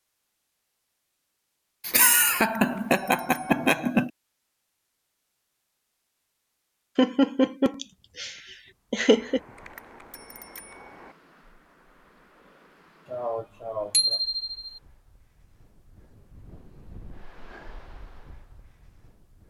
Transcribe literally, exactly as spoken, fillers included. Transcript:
Ciao, ciao, ciao.